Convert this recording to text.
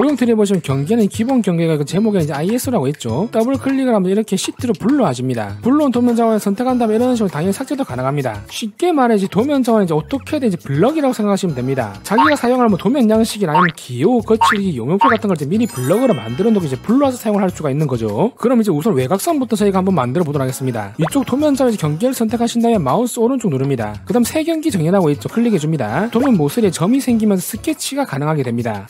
볼륨트리 보시면 경계는 기본 경계가 그 제목에 이제 IS라고 했죠. 더블 클릭을 하면 이렇게 시트로 불러와집니다. 불러온 도면 자원을 선택한 다음에 이런 식으로 당연히 삭제도 가능합니다. 쉽게 말해 이제 도면 자원을 이제 어떻게든 이제 블럭이라고 생각하시면 됩니다. 자기가 사용할 뭐 도면 양식이나 아니면 기호, 거칠기, 용역표 같은 걸 이제 미리 블럭으로 만들어 놓고 이제 불러와서 사용을 할 수가 있는 거죠. 그럼 이제 우선 외곽선부터 저희가 한번 만들어 보도록 하겠습니다. 이쪽 도면 자원 경계를 선택하신 다음에 마우스 오른쪽 누릅니다. 그 다음 새 경기 정의라고 있죠. 클릭해줍니다. 도면 모서리에 점이 생기면서 스케치가 가능하게 됩니다.